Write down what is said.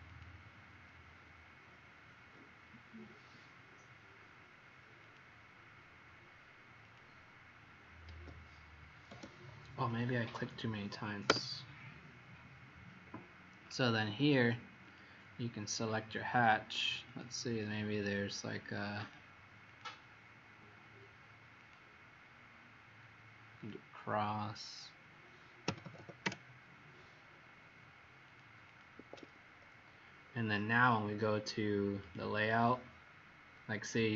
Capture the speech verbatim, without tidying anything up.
Oh, maybe I clicked too many times. So then here you can select your hatch. Let's see, maybe there's like a cross. And then now when we go to the layout, like say